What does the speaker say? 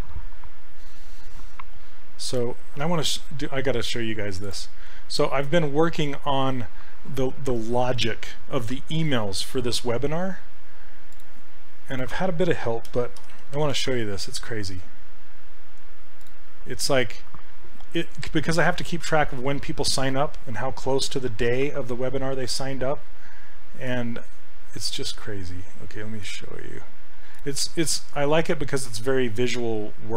So, and I got to show you guys this. So I've been working on the logic of the emails for this webinar, and I've had a bit of help, but I want to show you this. It's crazy. It's like, because I have to keep track of when people sign up and how close to the day of the webinar they signed up, and it's just crazy. Okay, let me show you. I like it because it's very visual work.